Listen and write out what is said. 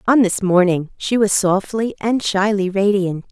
On this morning, she was softly and shyly radiant.